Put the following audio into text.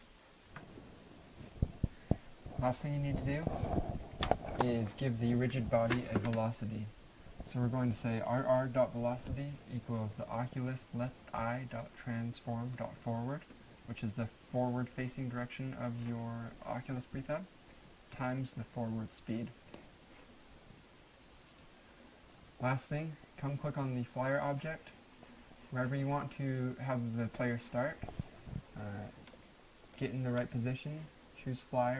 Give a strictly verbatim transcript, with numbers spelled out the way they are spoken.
Last thing you need to do is give the rigid body a velocity. So we're going to say rr.velocity equals the oculus left eye dot transform dot forward, which is the forward facing direction of your oculus prefab, times the forward speed. Last thing, come click on the flyer object. Wherever you want to have the player start, uh, get in the right position, choose flyer.